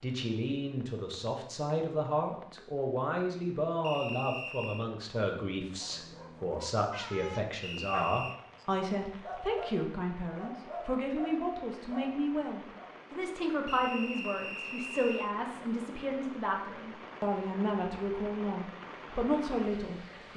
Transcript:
Did she lean to the soft side of the heart, or wisely bar love from amongst her griefs? For such the affections are. I said, "Thank you, kind parents, for giving me bottles to make me well." To this Tink replied in these words, "You silly ass," and disappeared into the bathroom. Darling, I'm mad to recall more, but not so little.